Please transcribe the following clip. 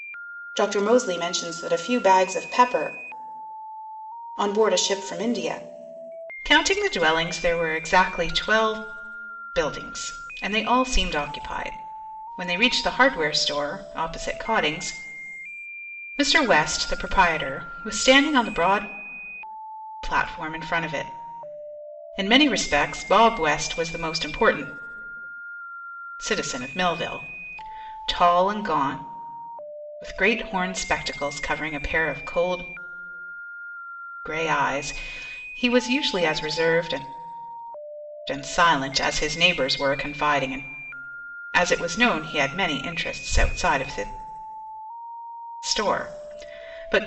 Dr. Moseley mentions that a few bags of pepper on board a ship from India. Counting the dwellings, there were exactly 12 buildings, and they all seemed occupied. When they reached the hardware store, opposite Cotting's, Mr. West, the proprietor, was standing on the broad platform in front of it. In many respects, Bob West was the most important citizen of Millville. Tall and gaunt, with great horn spectacles covering a pair of cold gray eyes, he was usually as reserved and silent as his neighbors were confiding, and as it was known he had many interests outside of the store. But